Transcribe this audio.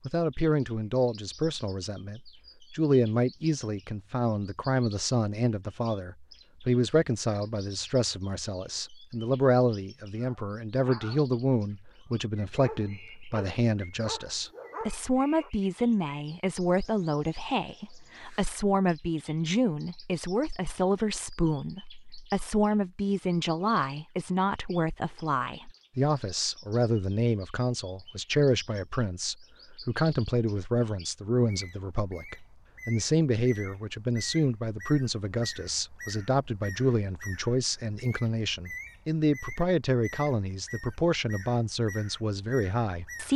Without appearing to indulge his personal resentment, Julian might easily confound the crime of the son and of the father, but he was reconciled by the distress of Marcellus, and the liberality of the emperor endeavored to heal the wound which had been inflicted by the hand of justice. A swarm of bees in May is worth a load of hay. A swarm of bees in June is worth a silver spoon. A swarm of bees in July is not worth a fly. The office, or rather the name of consul, was cherished by a prince who contemplated with reverence the ruins of the Republic. And the same behavior which had been assumed by the prudence of Augustus was adopted by Julian from choice and inclination. In the proprietary colonies, the proportion of bond servants was very high.